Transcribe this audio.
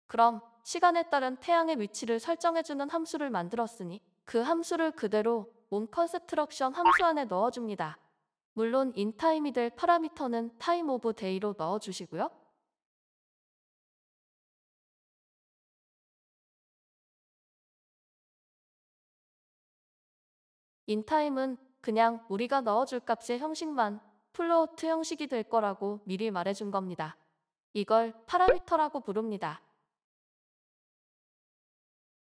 그럼 시간에 따른 태양의 위치를 설정해주는 함수를 만들었으니 그 함수를 그대로 onConstruction 함수 안에 넣어줍니다. 물론 inTime이 될 파라미터는 timeofday로 넣어주시고요. inTime은 그냥 우리가 넣어줄 값의 형식만 플로트 형식이 될 거라고 미리 말해준 겁니다. 이걸 파라미터라고 부릅니다.